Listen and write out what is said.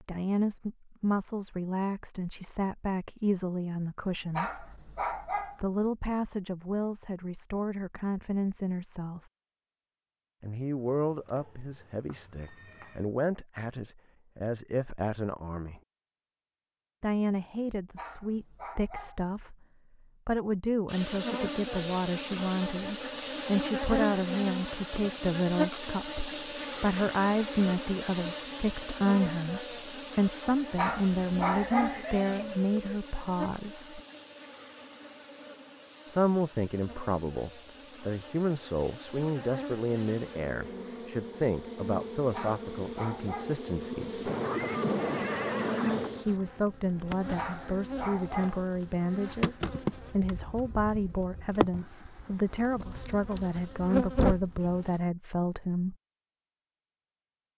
Diana's muscles relaxed and she sat back easily on the cushions. The little passage of Will's had restored her confidence in herself. And he whirled up his heavy stick and went at it as if at an army. Diana hated the sweet, thick stuff, but it would do until she could get the water she wanted, and she put out a hand to take the little cup. But her eyes met the others fixed on her, and something in their malignant stare made her pause. Some will think it improbable that a human soul swinging desperately in mid-air should think about philosophical inconsistencies. He was soaked in blood that had burst through the temporary bandages, and his whole body bore evidence of the terrible struggle that had gone before the blow that had felled him.